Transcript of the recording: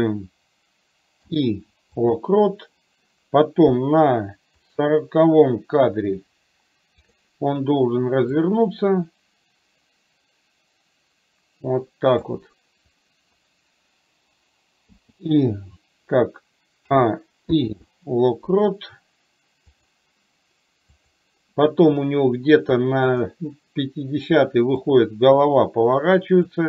и окрут. Потом на 40-м кадре он должен развернуться. Вот так вот. И так, и локрот. Потом у него где-то на 50-й выходит голова, поворачивается.